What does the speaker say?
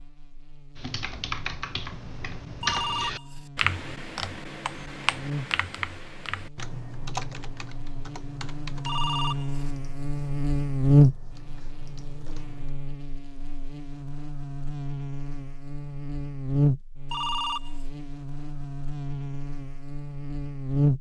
(no speech)